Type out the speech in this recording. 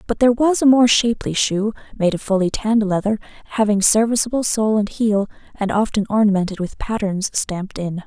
But there was a more shapely shoe, made of fully tanned leather, having serviceable sole and heel, and often ornamented with patterns stamped in.